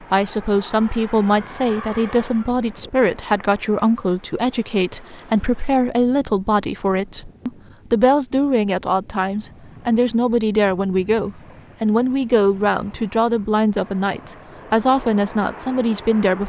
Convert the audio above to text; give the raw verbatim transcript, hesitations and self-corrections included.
I suppose some people might say that a disembodied spirit had got your uncle to educate and prepare a little body for it. The bells do ring at odd times, and there's nobody there when we go. And when we go round to draw the blinds of a night, as often as not somebody's been there before.